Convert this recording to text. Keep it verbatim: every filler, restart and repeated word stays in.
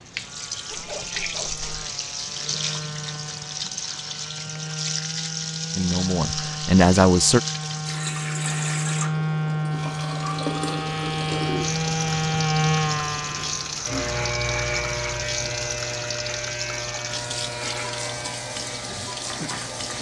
No more. And as I was searching,